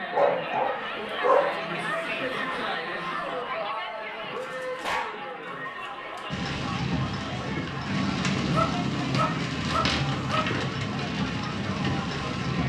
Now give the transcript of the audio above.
(no speech)